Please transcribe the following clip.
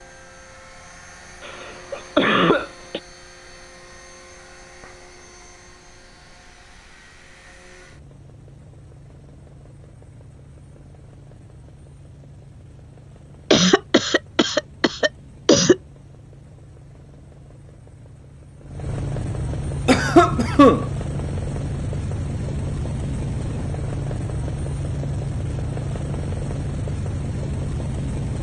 (no speech)